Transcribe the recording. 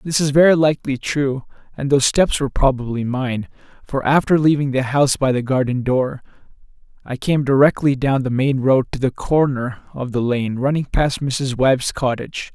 This is very likely true, and those steps were probably mine, for after leaving the house by the garden door, I came directly down the main road to the corner of the lane, running past Mrs. Webb's cottage.